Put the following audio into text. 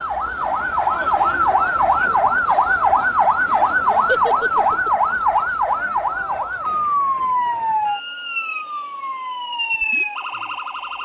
(no speech)